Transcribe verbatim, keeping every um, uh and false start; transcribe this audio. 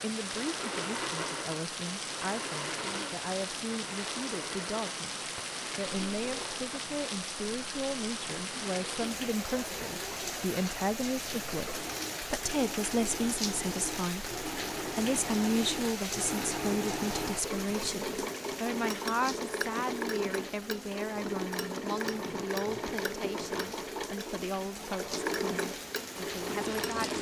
In the brief existence of Ellison, I fancy that I have seen refuted the dogma that in Mayer's physical and spiritual nature lies some hidden principle, the antagonist of bliss. But Ted was less easily satisfied, and this unusual reticence goaded me to desperation. Though my heart is sad and weary everywhere I roam, longing for the old plantation and for the old folks at home, and he has a regard